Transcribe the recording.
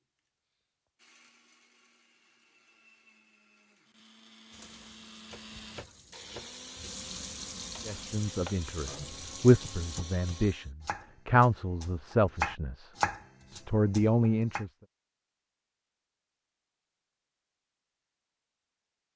Suggestions of interest, whispers of ambition, counsels of selfishness, toward the only interest